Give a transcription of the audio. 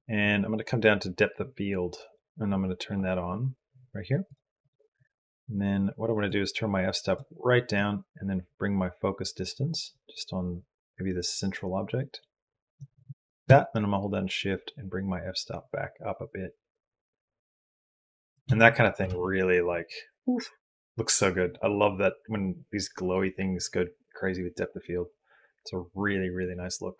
And I'm going to come down to depth of field, and I'm going to turn that on right here. And then what I want to do is turn my f-stop right down and then bring my focus distance just on maybe this central object. Then I'm going to hold down shift and bring my f-stop back up a bit. And that kind of thing really looks so good. I love that when these glowy things go crazy with depth of field. It's a really, really nice look.